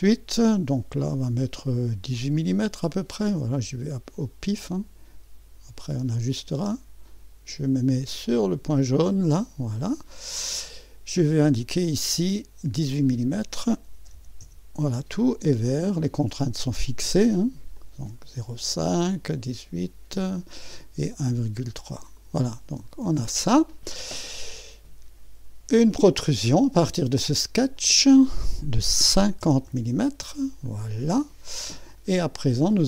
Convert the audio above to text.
Ensuite, donc là on va mettre 18 mm à peu près, voilà, je vais au pif, hein. Après on ajustera. Je me mets sur le point jaune là, voilà. Je vais indiquer ici 18 mm. Voilà, tout est vert, les contraintes sont fixées, hein. Donc 0,5, 18 et 1,3. Voilà, donc on a ça. Une protrusion à partir de ce sketch de 50 mm. Voilà. Et à présent, nous